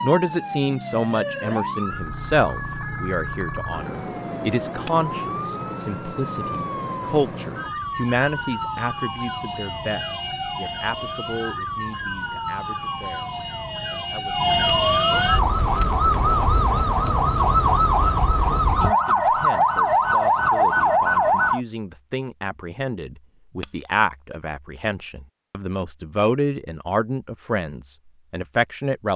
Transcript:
nor does it seem so much Emerson himself we are here to honor. It is conscience, simplicity, culture, humanity's attributes at their best, yet applicable, if need be, to average affairs. Seems to depend for its plausibility upon confusing the thing apprehended with the act of apprehension. Of the most devoted and ardent of friends, an affectionate relative,